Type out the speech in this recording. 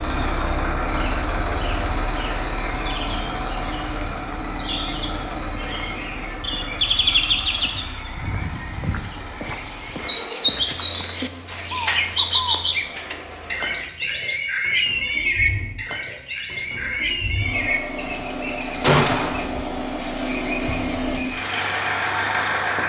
(no speech)